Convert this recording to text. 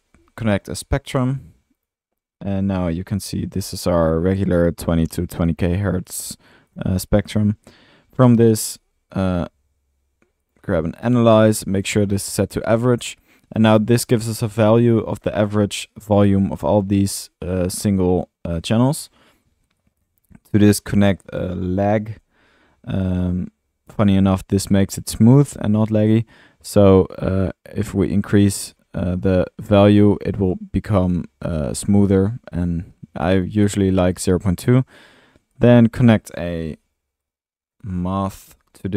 connect a spectrum. And now you can see this is our regular 20 to 20 kHz spectrum. From this, grab and analyze, make sure this is set to average. And now this gives us a value of the average volume of all these single channels. To this, connect a lag. Funny enough, this makes it smooth and not laggy. So if we increase the value, it will become smoother, and I usually like 0.2. Then connect a math to